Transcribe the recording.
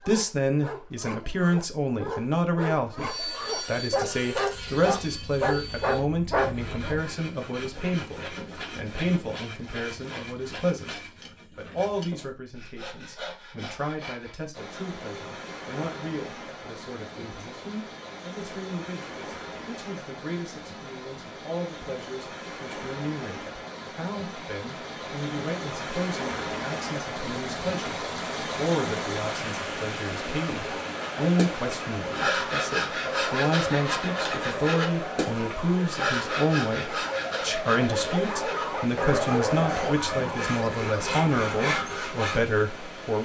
This, then, is an appearance only, and not a reality. That is to say, the rest is pleasure at the moment and in comparison of what is painful, and painful in comparison of what is pleasant. But all these representations, when tried by the test of true pleasure, are not real, but a sort of imposition, and it's for individuals, which has the greatest experience of all the pleasures which were enumerated. How, then, can we be right in supposing that the absence of pain is pleasure, or that the absence of pleasure is pain? Only questionably, I say. The wise man speaks with authority when he approves of his own life, which are in dispute, and the question is not which life is more or less honourable, or better, or